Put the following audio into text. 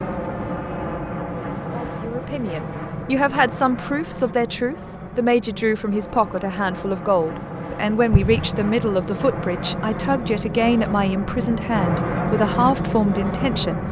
What's your opinion? You have had some proofs of their truth? The Major drew from his pocket a handful of gold, and when we reached the middle of the footbridge, I tugged yet again at my imprisoned hand with a half-formed intention